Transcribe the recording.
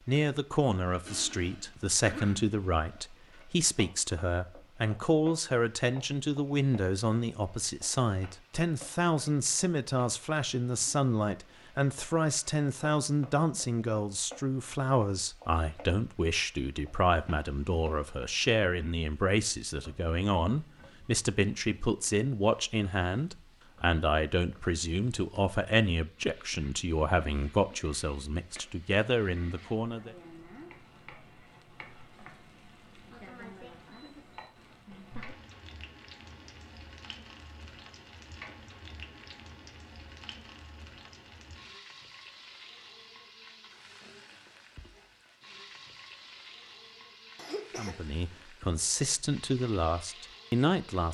Near the corner of the street, the second to the right, he speaks to her and calls her attention to the windows on the opposite side. 10,000 scimitars flash in the sunlight, and thrice 10,000 dancing girls strew flowers. I don't wish to deprive Madame Dor of her share in the embraces that are going on, Mr. Bintrey puts in, watch in hand, and I don't presume to offer any objection to your having got yourselves mixed together in the corner there. Company, consistent to the last. A night last